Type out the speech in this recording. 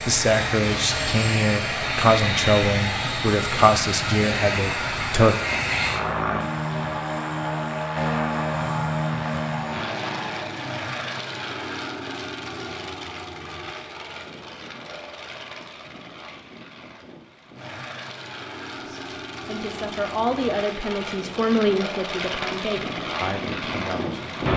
The sacrilege came near causing trouble and would have cost us dear had they took. And to suffer all the other penalties formerly inflicted upon David. $5 to $10.